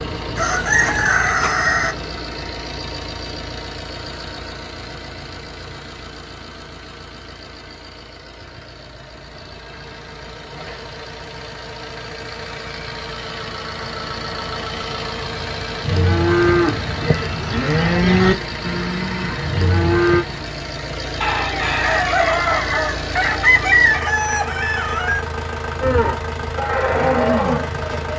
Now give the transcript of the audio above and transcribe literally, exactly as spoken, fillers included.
(no speech)